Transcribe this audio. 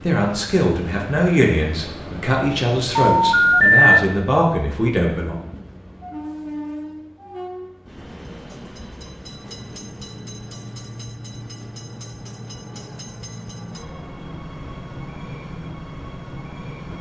They're unskilled and have no unions and cut each other's throats, and ours in the bargain if we don't belong.